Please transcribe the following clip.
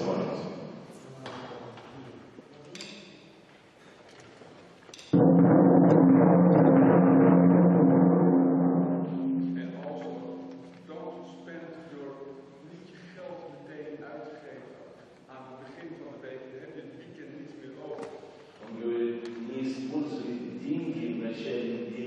(no speech)